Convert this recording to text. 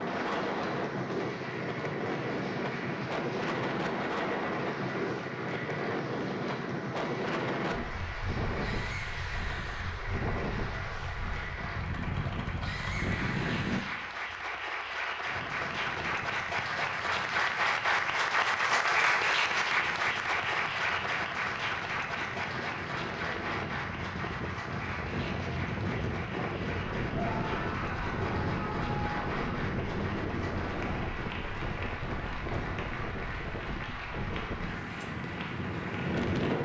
(no speech)